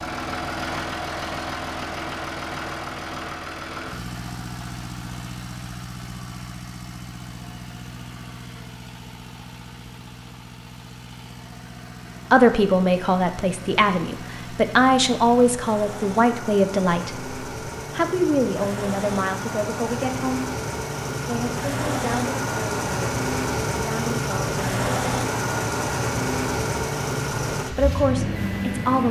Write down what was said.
Other people may call that place the Avenue, but I shall always call it the White Way of Delight. Have we really only another mile to go before we get home? They have simply down but of course, it's all